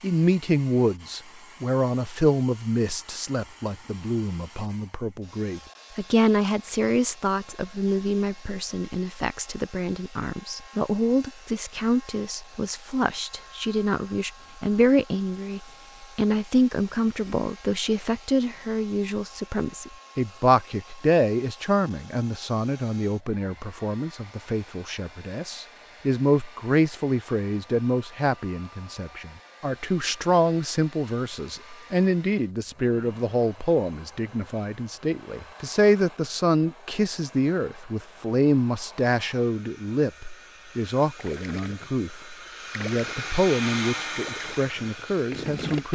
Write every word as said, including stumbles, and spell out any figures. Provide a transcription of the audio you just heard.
In meeting woods, whereon a film of mist slept like the bloom upon the purple grape. Again I had serious thoughts of removing my person and effects to the Brandon Arms. The old Viscountess was flushed, she did not rouge, and very angry, and I think uncomfortable, though she affected her usual supremacy. A Bacchic day is charming, and the sonnet on the open-air performance of the Faithful Shepherdess is most gracefully phrased and most happy in conception. Are two strong, simple verses, and indeed the spirit of the whole poem is dignified and stately. To say that the sun kisses the earth with flame-mustachioed lip is awkward and uncouth, and yet the poem in which the expression occurs has some